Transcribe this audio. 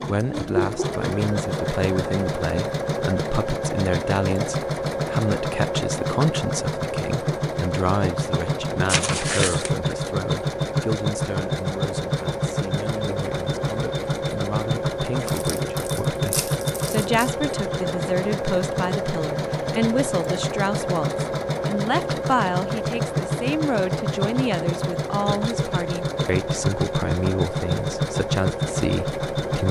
When at last, by means of the play within the play, and the puppets in their dalliance, Hamlet catches the conscience of the king, and drives the wretched man in terror from his throne, Guildenstern and Rosencrantz see no longer in his conduct, and rather a painful breach of court. So Jasper took the deserted post by the pillar, and whistled the Strauss waltz, and left File he takes the same road to join the others with all his party. Great simple primeval things, such as the sea,